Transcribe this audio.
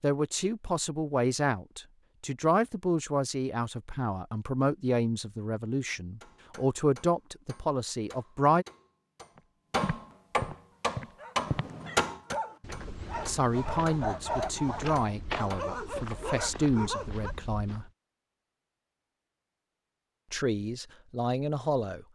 There were two possible ways out: to drive the bourgeoisie out of power and promote the aims of the revolution, or to adopt the policy of Surrey pine woods were too dry, however, for the festoons of the red climber. Trees lying in a hollow